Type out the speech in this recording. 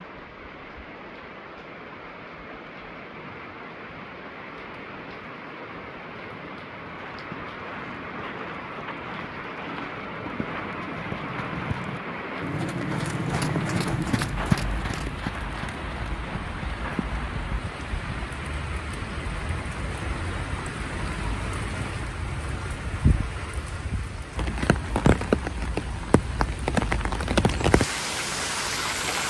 (no speech)